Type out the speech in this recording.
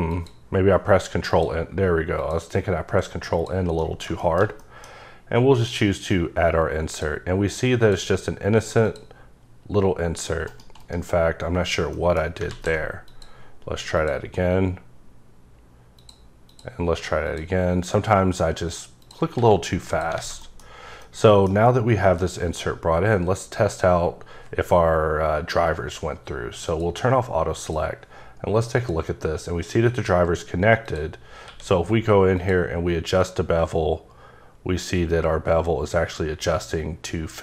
Maybe I pressed Control N. There we go. I was thinking I pressed Control N a little too hard. And we'll just choose to add our insert. And we see that it's just an innocent little insert. In fact, I'm not sure what I did there. Let's try that again. And let's try that again. Sometimes I just click a little too fast. So now that we have this insert brought in, let's test out if our drivers went through. So we'll turn off auto select and let's take a look at this. And we see that the driver's connected. So if we go in here and we adjust the bevel, we see that our bevel is actually adjusting to